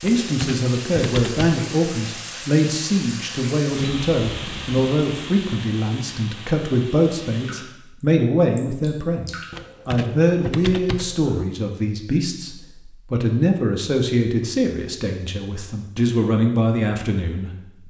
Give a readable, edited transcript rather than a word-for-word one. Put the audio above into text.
Instances have occurred where a band of Orcans laid siege to whales in tow, and although frequently lanced and cut with boat spades, made away with their prey. I'd heard weird stories of these beasts, but had never associated serious danger with them. Were running by the afternoon.